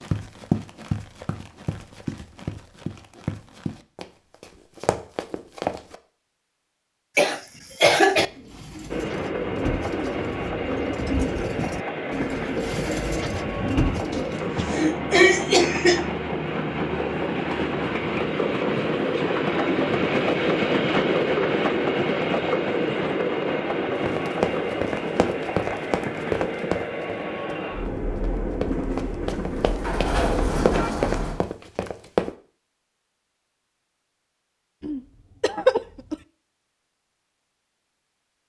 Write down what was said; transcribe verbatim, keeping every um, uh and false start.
(no speech)